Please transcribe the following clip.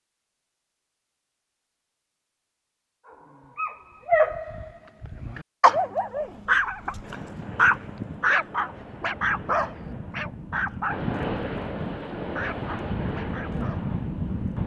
(no speech)